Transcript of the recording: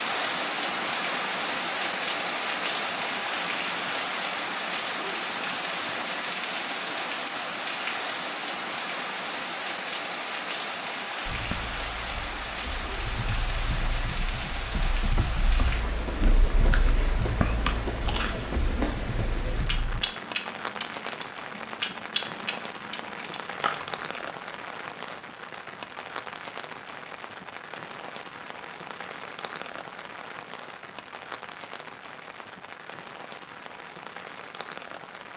(no speech)